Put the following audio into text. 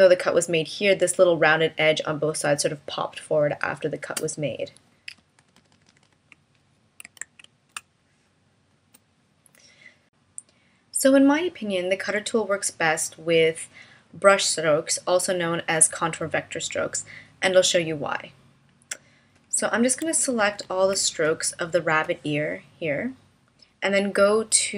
Though the cut was made here, this little rounded edge on both sides sort of popped forward after the cut was made. So in my opinion, the cutter tool works best with brush strokes, also known as contour vector strokes, and I'll show you why. So I'm just going to select all the strokes of the rabbit ear here, and then go to